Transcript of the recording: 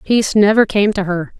He never came to her.